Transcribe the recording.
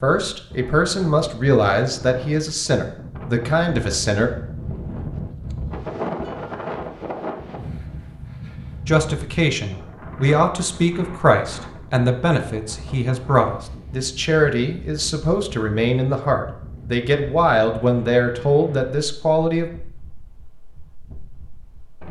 First, a person must realize that he is a sinner. The kind of a sinner. Justification. We ought to speak of Christ and the benefits he has brought us. This charity is supposed to remain in the heart. They get wild when they are told that this quality of